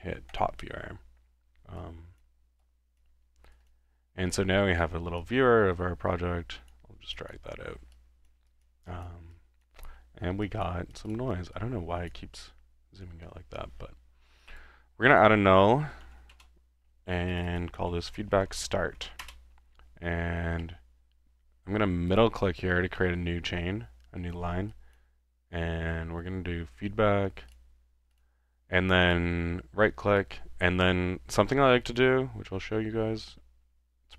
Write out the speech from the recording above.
hit top viewer. And so now we have a little viewer of our project. I'll just drag that out. And we got some noise. I don't know why it keeps zooming out like that, but we're going to add a null and call this feedback start. And I'm going to middle click here to create a new chain, a new line. And we're going to do feedback and then right click, and then something I like to do, which I'll show you guys, it's